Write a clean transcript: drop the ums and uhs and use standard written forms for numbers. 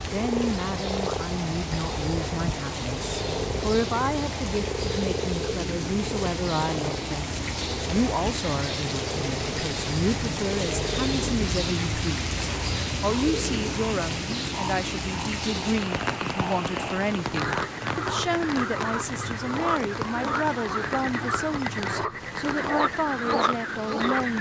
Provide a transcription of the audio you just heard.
Then, madam, I need not lose my happiness, for if I have the gift of making clever whosoever I love best, you also are able to make the person you prefer as handsome as ever you please. All you see is your own, and I shall be deeply grieved if you want it for anything. It's shown me that my sisters are married and my brothers are gone for soldiers, so that my father is left all alone.